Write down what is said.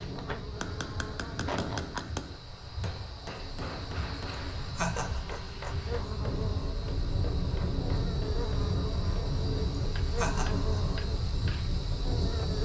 (no speech)